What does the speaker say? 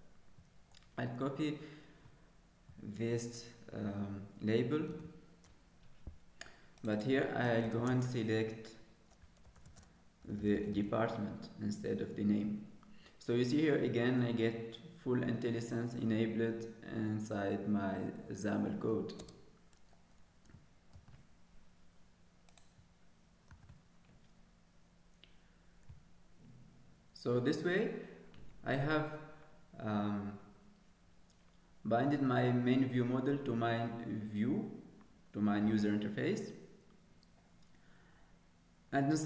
I'll copy this label, but here I'll go and select the department instead of the name. So you see here again I get full IntelliSense enabled inside my XAML code. So this way I have binded my main view model to my view, to my user interface, and